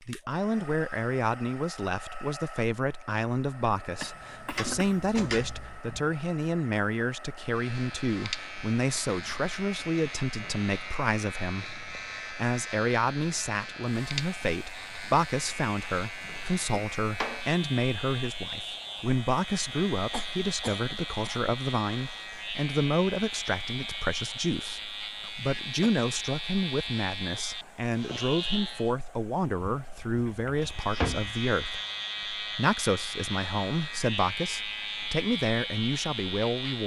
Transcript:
The island where Ariadne was left was the favorite island of Bacchus, the same that he wished the Tyrrhenian mariners to carry him to, when they so treacherously attempted to make prize of him. As Ariadne sat lamenting her fate, Bacchus found her, consoled her, and made her his wife. When Bacchus grew up, he discovered the culture of the vine, and the mode of extracting its precious juice. But Juno struck him with madness, and drove him forth a wanderer through various parts of the earth. "Naxos is my home," said Bacchus. "Take me there, and you shall be well rewarded."